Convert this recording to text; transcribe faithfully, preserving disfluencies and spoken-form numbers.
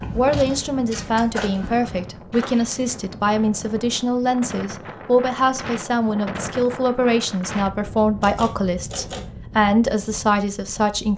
Where the instrument is found to be imperfect, we can assist it by means of additional lenses or perhaps by some one of the skillful operations now performed by oculists, and as the sizes of such